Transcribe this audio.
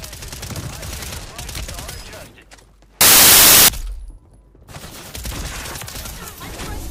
(no speech)